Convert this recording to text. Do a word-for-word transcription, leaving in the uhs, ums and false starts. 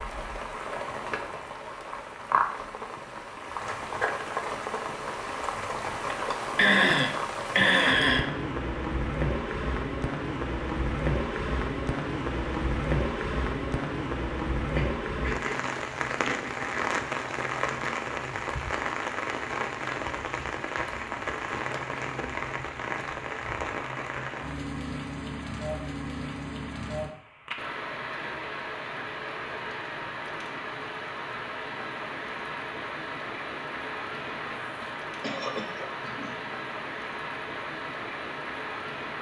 (no speech)